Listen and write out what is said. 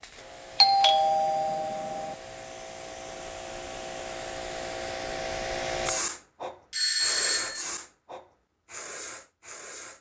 (no speech)